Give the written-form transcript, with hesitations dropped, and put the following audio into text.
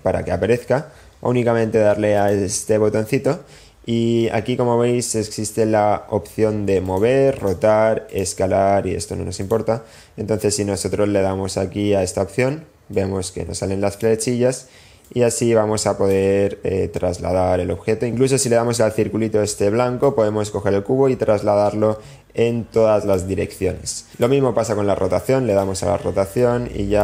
para que aparezca, o únicamente darle a este botoncito. Y aquí, como veis, existe la opción de mover, rotar, escalar, y esto no nos importa. Entonces, si nosotros le damos aquí a esta opción, vemos que nos salen las flechillas y así vamos a poder trasladar el objeto. Incluso si le damos al circulito este blanco, podemos coger el cubo y trasladarlo en todas las direcciones. Lo mismo pasa con la rotación, le damos a la rotación y ya